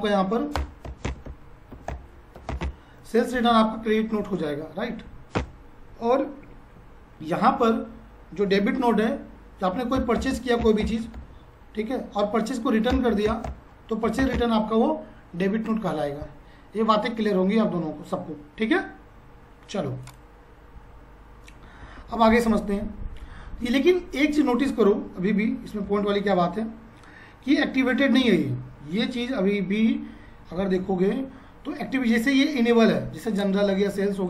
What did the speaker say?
यहाँ पर sales return आपका क्रेडिट नोट हो जाएगा, राइट। और यहाँ पर जो डेबिट नोट है, तो आपने कोई परचेज किया कोई भी चीज़, ठीक है, और परचेज को रिटर्न कर दिया, तो परचेज रिटर्न आपका वो डेबिट नोट कहलाएगा। ये बातें क्लियर होंगी आप दोनों को, सबको, ठीक है। चलो अब आगे समझते हैं। लेकिन एक चीज़ नोटिस करो, अभी भी इसमें पॉइंट वाली क्या बात है कि एक्टिवेटेड नहीं है ये चीज़ अभी भी अगर देखोगे तो एक्टिव, जैसे ये इनेबल है, जैसे जनरल लग गया, सेल्स हो